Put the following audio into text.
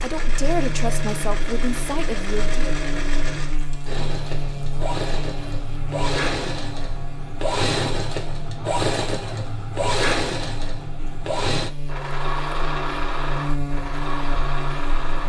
I don't dare to trust myself within sight of you, dear.